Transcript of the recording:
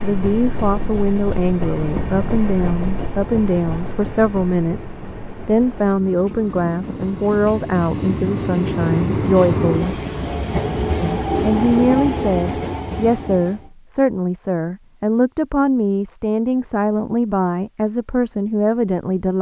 The bee fought the window angrily, up and down, for several minutes, then found the open glass and whirled out into the sunshine, joyfully. And he merely said, "Yes, sir, certainly, sir," and looked upon me standing silently by as a person who evidently delighted